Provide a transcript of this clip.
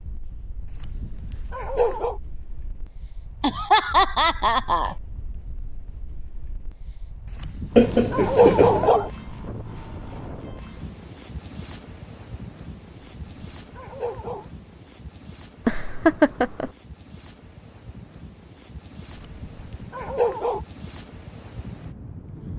(no speech)